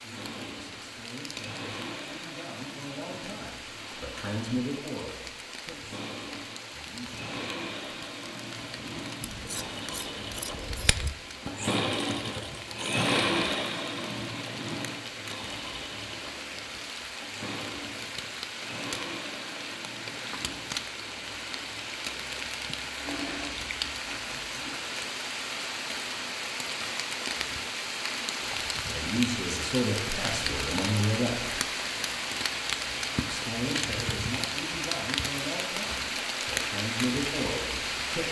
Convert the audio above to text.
Transmitted order. Useless sort of password among the elect. Transmitted order.